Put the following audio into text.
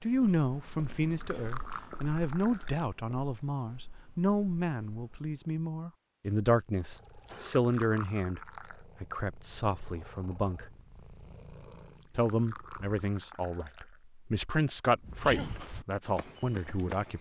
Do you know, from Venus to Earth, and I have no doubt on all of Mars, no man will please me more? In the darkness, cylinder in hand, I crept softly from the bunk. Tell them everything's all right. Miss Prince got frightened, that's all. Wondered who would occupy